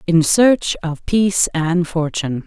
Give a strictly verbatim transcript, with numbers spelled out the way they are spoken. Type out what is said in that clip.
in search of peace and fortune.